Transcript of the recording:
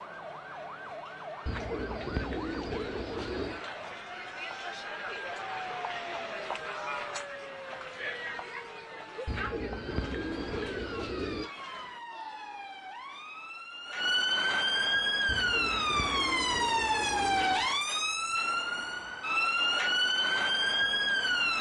(no speech)